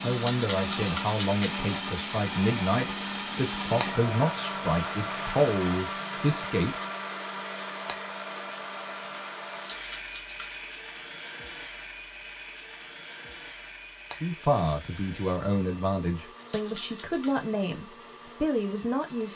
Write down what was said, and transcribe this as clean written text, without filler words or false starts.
No wonder I said how long it takes to strike midnight. This clock does not strike, it tolls. This gate... too far to be to our own advantage. Which she could not name. Billy was not used